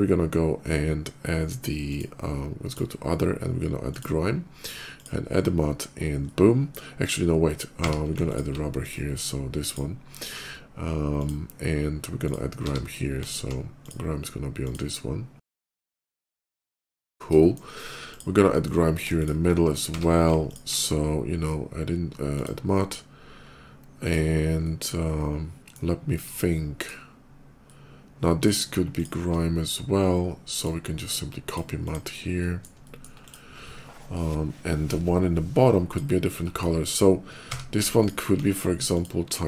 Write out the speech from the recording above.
We're gonna go and add the, let's go to other, and we're gonna add grime and add the mod, and boom. Actually, no, wait, we're gonna add the rubber here, so this one. And we're gonna add grime here, so grime is gonna be on this one. Cool. We're gonna add grime here in the middle as well, so, you know, add mod. And let me think. Now this could be grime as well, so we can just simply copy mod here. And the one in the bottom could be a different color. So this one could be, for example, type